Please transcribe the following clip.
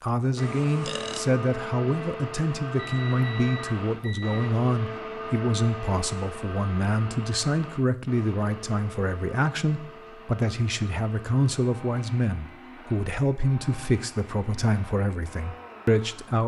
Others again said that however attentive the king might be to what was going on, it was impossible for one man to decide correctly the right time for every action, but that he should have a council of wise men who would help him to fix the proper time for everything. Stretched out